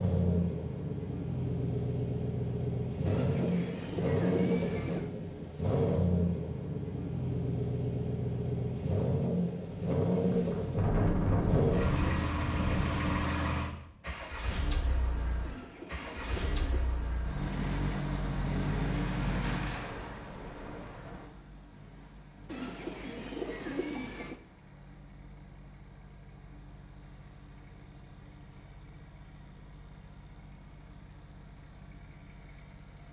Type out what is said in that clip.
(no speech)